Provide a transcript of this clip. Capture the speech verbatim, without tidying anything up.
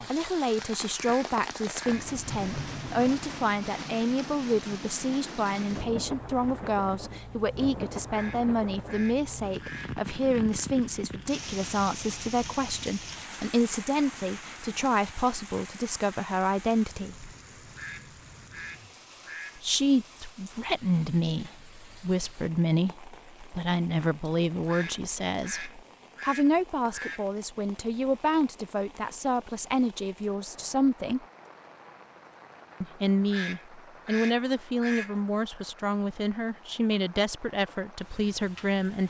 A little later she strolled back to the Sphinx's tent, only to find that amiable Riddle besieged by an impatient throng of girls who were eager to spend their money for the mere sake of hearing the Sphinx's ridiculous answers to their questions, and incidentally to try if possible to discover her identity. "She threatened me," whispered Minnie, "but I never believe a word she says." "Having no basketball this winter, you were bound to devote that surplus energy of yours to something." And mean, and whenever the feeling of remorse was strong within her, she made a desperate effort to please her grim and